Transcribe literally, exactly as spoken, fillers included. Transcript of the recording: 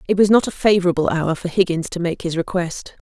It was not a favourable hour for Higgins to make his request.